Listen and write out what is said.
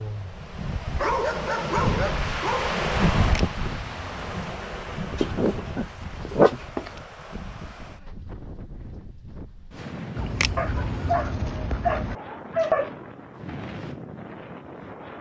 (no speech)